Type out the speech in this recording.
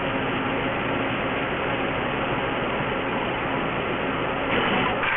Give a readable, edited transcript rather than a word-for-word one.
(no speech)